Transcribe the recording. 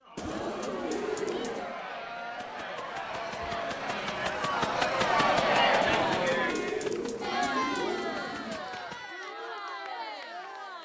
(no speech)